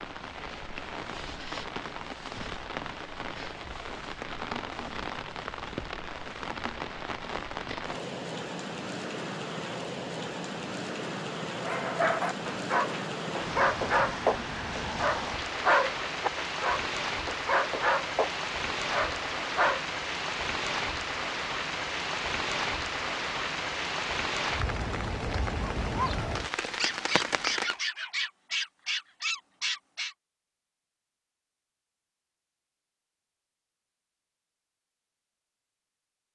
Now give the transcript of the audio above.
(no speech)